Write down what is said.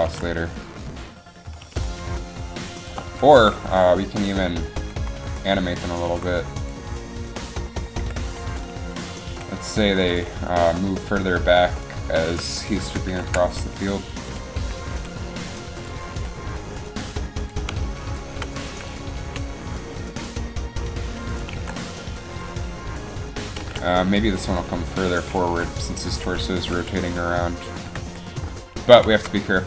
later. Or we can even animate them a little bit. Let's say they move further back as he's sweeping across the field. Maybe this one will come further forward since his torso is rotating around. But we have to be careful.